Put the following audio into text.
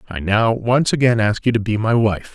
I now once again ask you to be my wife.